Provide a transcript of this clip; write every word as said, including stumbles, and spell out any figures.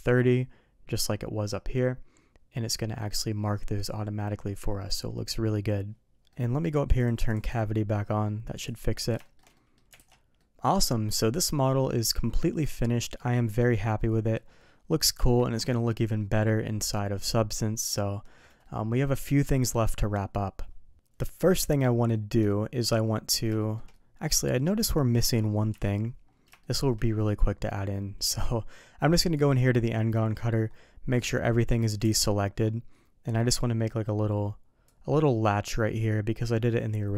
thirty, just like it was up here, and it's going to actually mark those automatically for us, so it looks really good. And let me go up here and turn Cavity back on. That should fix it. Awesome, so this model is completely finished. I am very happy with it. Looks cool, and it's going to look even better inside of Substance, so um, we have a few things left to wrap up. The first thing I want to do is I want to, actually I noticed we're missing one thing. This will be really quick to add in, so I'm just going to go in here to the N-Gon cutter, make sure everything is deselected, and I just want to make like a little a little latch right here because I did it in the